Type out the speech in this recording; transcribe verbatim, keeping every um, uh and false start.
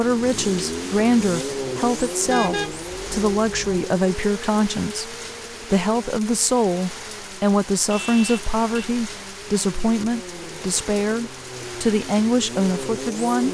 Utter riches, grandeur, health itself, to the luxury of a pure conscience, the health of the soul, and what the sufferings of poverty, disappointment, despair, to the anguish of an afflicted one?